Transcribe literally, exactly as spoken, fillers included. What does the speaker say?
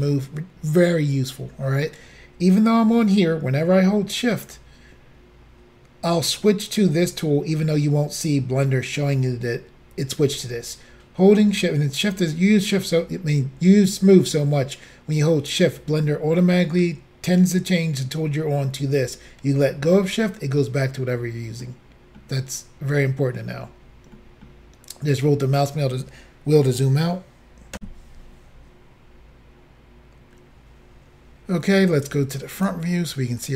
move. Very useful, all right? Even though I'm on here, whenever I hold shift, I'll switch to this tool, even though you won't see Blender showing you that it switched to this. Holding shift, and shift is, you use shift so, I mean, you use move so much, when you hold shift, Blender automatically tends to change the tool you're on to this. You let go of shift, it goes back to whatever you're using. That's very important to know. Just roll the mouse wheel to, wheel to zoom out. Okay, let's go to the front view so we can see